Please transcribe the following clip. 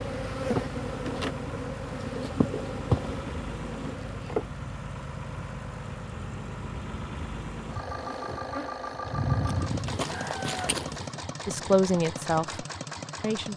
Disclosing itself. Patient.